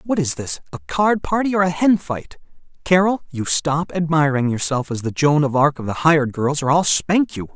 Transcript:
What is this, a card party or a hen fight? Carol, you stop admiring yourself as the Joan of Arc of the hired girls or I'll spank you.